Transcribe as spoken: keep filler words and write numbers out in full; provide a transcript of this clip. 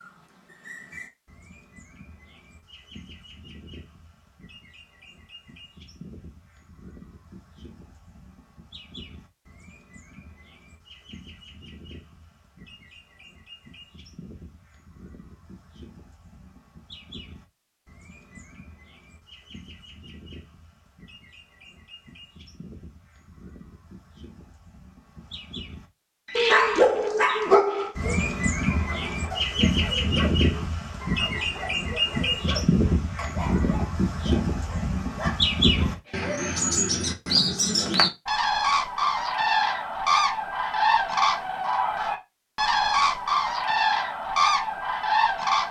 (no speech)